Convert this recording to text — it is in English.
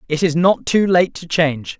It is not too late to change.